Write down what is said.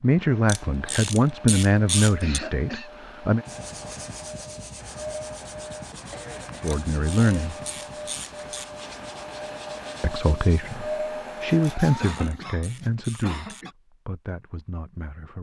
Major Lackland had once been a man of note in the state, ordinary learning, exaltation. She was pensive the next day and subdued, but that was not matter for